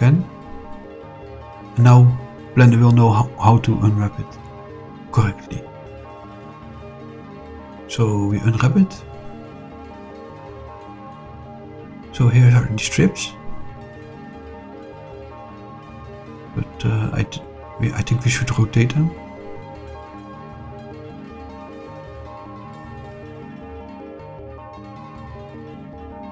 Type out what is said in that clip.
pen. And now Blender will know how to unwrap it correctly. So we unwrap it. So here are the strips. But I think we should rotate them.